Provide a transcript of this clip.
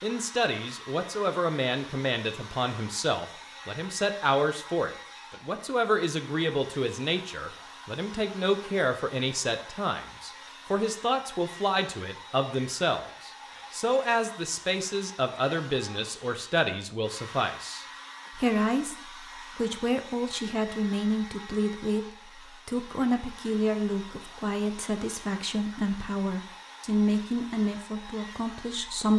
In studies, whatsoever a man commandeth upon himself, let him set hours for it. But whatsoever is agreeable to his nature, let him take no care for any set times. For his thoughts will fly to it of themselves, so as the spaces of other business or studies will suffice. Her eyes, which were all she had remaining to plead with, took on a peculiar look of quiet satisfaction and power in making an effort to accomplish some